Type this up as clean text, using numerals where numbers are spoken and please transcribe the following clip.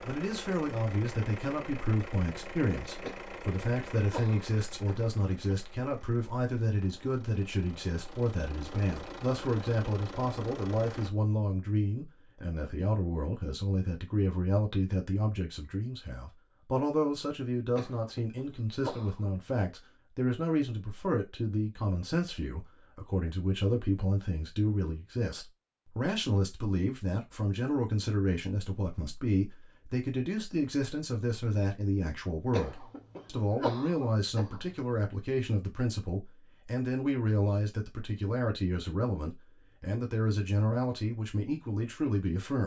but it is fairly obvious that they cannot be proved by experience. For the fact that a thing exists or does not exist cannot prove either that it is good that it should exist or that it is bad. Thus, for example, it is possible that life is one long dream, and that the outer world has only that degree of reality that the objects of dreams have. But although such a view does not seem inconsistent with known facts, there is no reason to prefer it to the common sense view, according to which other people and things do really exist. Rationalists believed that, from general consideration as to what must be, they could deduce the existence of this or that in the actual world. First of all, we realize some particular application of the principle, and then we realize that the particularity is irrelevant, and that there is a generality which may equally truly be affirmed.